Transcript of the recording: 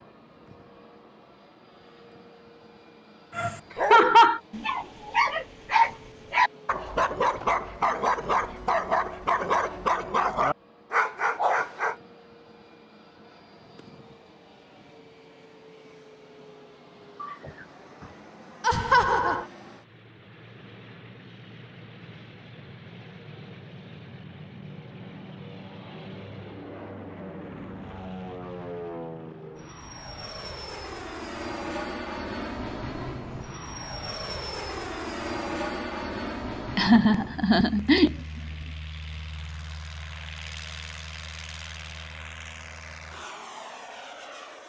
(no speech)